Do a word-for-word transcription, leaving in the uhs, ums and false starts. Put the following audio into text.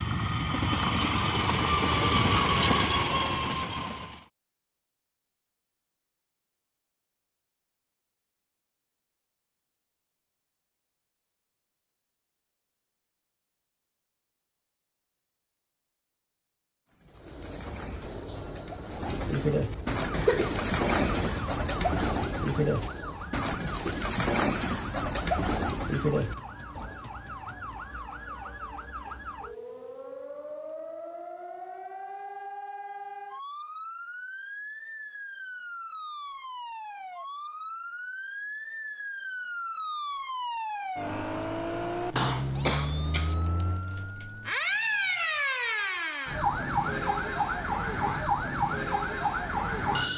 Look at that. Look at that. Look at that.